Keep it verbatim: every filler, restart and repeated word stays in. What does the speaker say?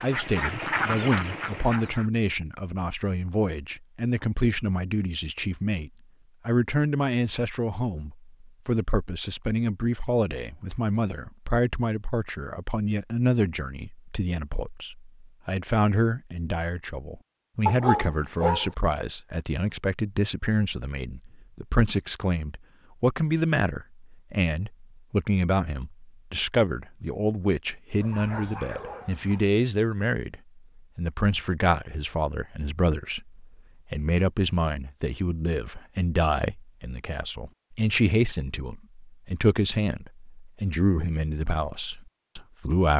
I've stated that when, upon the termination of an Australian voyage, and the completion of my duties as chief mate, I returned to my ancestral home, for the purpose of spending a brief holiday with my mother prior to my departure upon yet another journey to the Antipodes, I had found her in dire trouble. When he had recovered from his surprise at the unexpected disappearance of the maiden, the prince exclaimed, "What can be the matter?" and, looking about him, discovered the old witch hidden under the bed. In a few days they were married, and the prince forgot his father and his brothers, and made up his mind that he would live and die in the castle. And she hastened to him, and took his hand, and drew him into the palace, flew after